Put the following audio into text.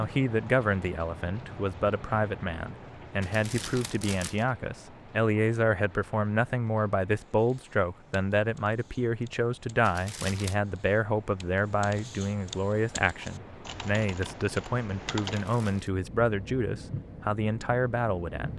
He that governed the elephant was but a private man, and had he proved to be Antiochus, Eleazar had performed nothing more by this bold stroke than that it might appear he chose to die when he had the bare hope of thereby doing a glorious action. Nay, this disappointment proved an omen to his brother Judas how the entire battle would end.